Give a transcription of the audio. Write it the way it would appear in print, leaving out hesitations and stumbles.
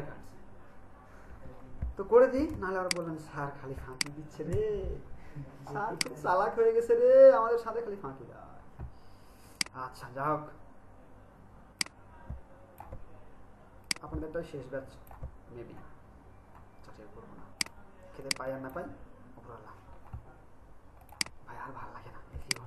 তো করে দিই, নাহলে আবার বলবেন স্যার খালি ফাঁকি দিচ্ছে রে, স্যার খুব চালাক হয়ে গেছে রে, আমাদের সাথে খালি ফাঁকি দেয়। আচ্ছা যা হোক, আপনাদেরটাই শেষ ব্যাচ মেবি, চাকরি করবো না, খেতে পাই আর না পাই ওপরওয়ালা। ভাই আর ভালো লাগে না।